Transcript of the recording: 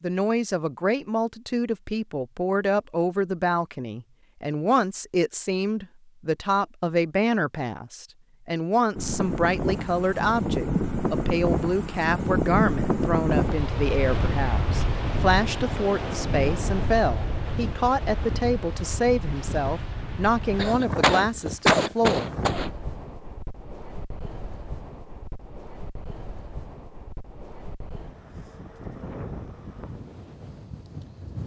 The noise of a great multitude of people poured up over the balcony, and once it seemed the top of a banner passed, and once some brightly colored object, a pale blue cap or garment thrown up into the air perhaps, flashed athwart the space and fell. He caught at the table to save himself, knocking one of the glasses to the floor.